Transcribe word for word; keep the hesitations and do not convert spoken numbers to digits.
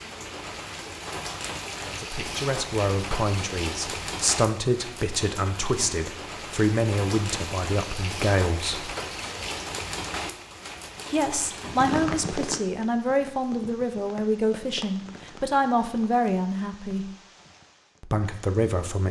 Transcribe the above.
A picturesque row of pine trees, stunted, bittered and twisted through many a winter by the upland gales. Yes, my home is pretty and I'm very fond of the river where we go fishing, but I'm often very unhappy. The bank of the river from